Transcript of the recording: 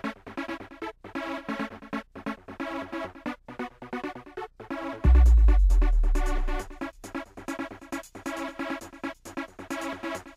(no speech)